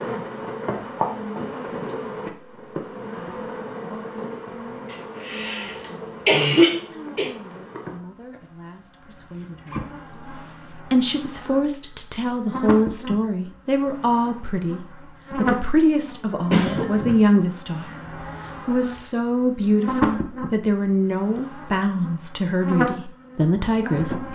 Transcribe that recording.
Yes, and we have to say what keeps someone happy. Somehow or other, her mother at last persuaded her, and she was forced to tell the whole story. They were all pretty, but the prettiest of all was the youngest daughter, who was so beautiful that there were no bounds to her beauty. Then the tigress